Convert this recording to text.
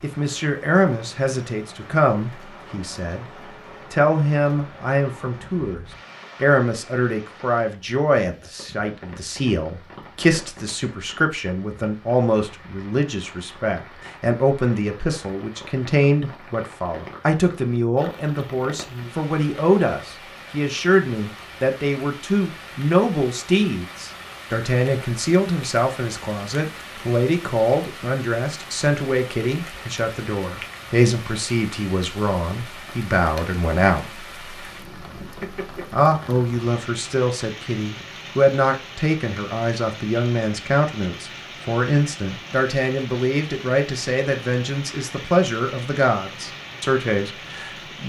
"If Monsieur Aramis hesitates to come," he said, "tell him I am from Tours." Aramis uttered a cry of joy at the sight of the seal, kissed the superscription with an almost religious respect, and opened the epistle, which contained what followed. "I took the mule and the horse for what he owed us. He assured me that they were 2 noble steeds." D'Artagnan concealed himself in his closet. The lady called, undressed, sent away Kitty, and shut the door. Bazin perceived he was wrong. He bowed and went out. "Oh, you love her still," said Kitty, who had not taken her eyes off the young man's countenance for an instant. D'Artagnan believed it right to say that vengeance is the pleasure of the gods. Certes,